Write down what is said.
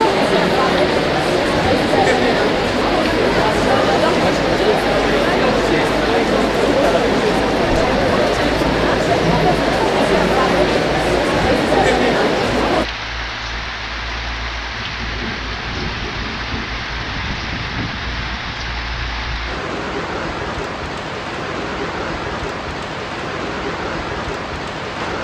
(no speech)